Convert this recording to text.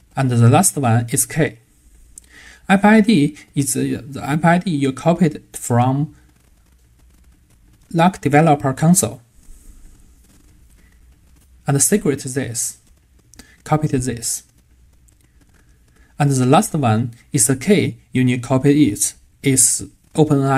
and the last one is K. IP ID is the IP ID you copied from Lark Developer Console. And the secret is this. Copied this. And the last one is the key you need to copy it. Is OpenAI